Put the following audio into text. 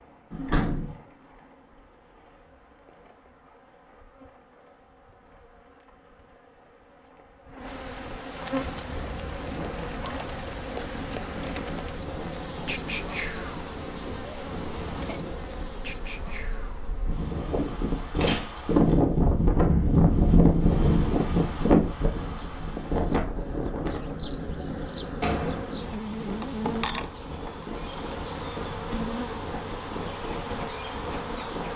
(no speech)